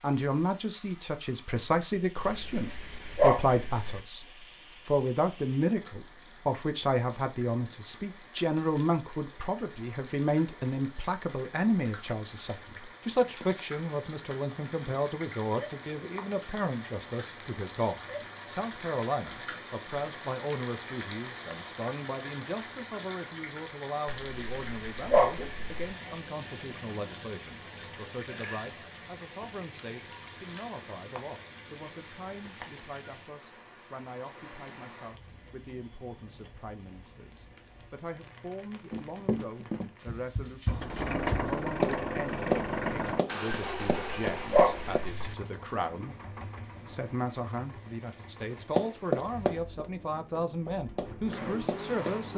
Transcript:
"And your majesty touches precisely the question," replied Athos; "for without the miracle of which I have had the honor to speak, General Monk would probably have remained an implacable enemy of Charles II." To such fiction was Mr. Lincoln compelled to resort to give even apparent justice to his cause. South Carolina, oppressed by onerous duties and stung by the injustice of a refusal to allow her the ordinary remedy against unconstitutional legislation, asserted the right, as a sovereign state, to nullify the law. "There was a time," replied Athos, "when I occupied myself with the importance of prime ministers, but I have formed long ago the resolution to no longer entertain the objects added to the crown," said Mazarin. "The United States calls for an army of 75,000 men, whose first service